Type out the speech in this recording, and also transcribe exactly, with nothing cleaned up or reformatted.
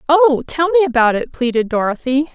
Oh, tell me about it, pleaded Dorothy.